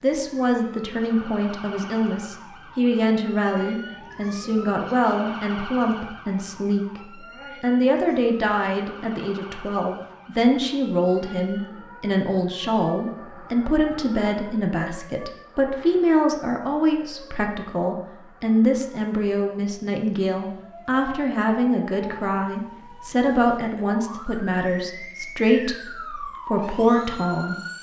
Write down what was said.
This was the turning point of his illness. He began to rally, and soon got well and plump and sleek, and the other day died at the age of 12. Then she rolled him in an old shawl and put him to bed in a basket. But females are always practical, and this embryo Miss Nightingale, after having a good cry, set about at once to put matters straight for poor Tom.